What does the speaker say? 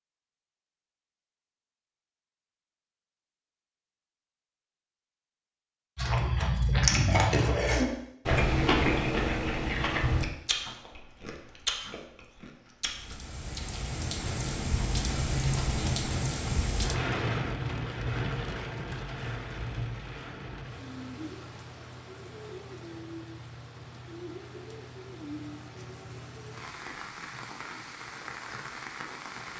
(no speech)